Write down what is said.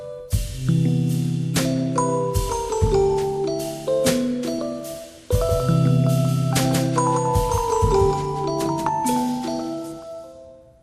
(no speech)